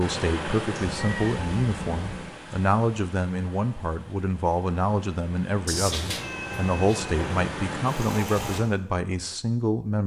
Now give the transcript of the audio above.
stayed perfectly simple and uniform, a knowledge of them in one part would involve a knowledge of them in every other, and the whole state might be competently represented by a single member